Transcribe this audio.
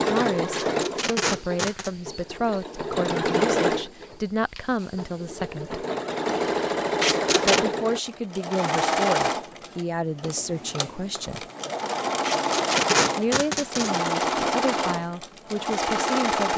Marius, still separated from his betrothed according to usage, did not come until the 2nd. But before she could begin her story, he added this searching question. Nearly at the same moment the other file, which was proceeding toward